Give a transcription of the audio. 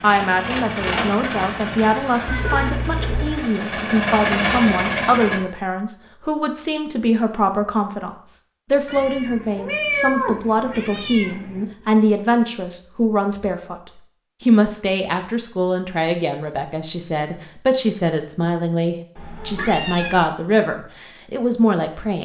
I imagine that there is no doubt that the adolescent finds it much easier to confide in someone other than the parents who would seem to be her proper confidants. There float in her veins some of the blood of the bohemian and the adventuress who runs barefoot. "You must stay after school and try again, Rebecca," she said, but she said it smilingly. She said, my God, the river! It was more like praying.